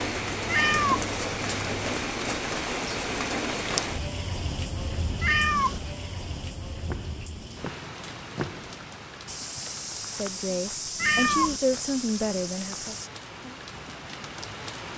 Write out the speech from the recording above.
said Grace, and she deserved something better than her cousin.